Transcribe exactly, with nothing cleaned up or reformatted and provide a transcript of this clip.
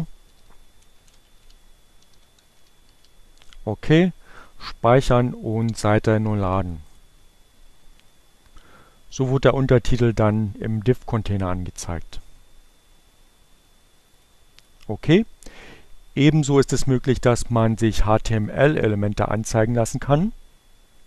Okay, speichern und Seite neu laden. So wird der Untertitel dann im Div-Container angezeigt. Okay. Ebenso ist es möglich, dass man sich H T M L-Elemente anzeigen lassen kann.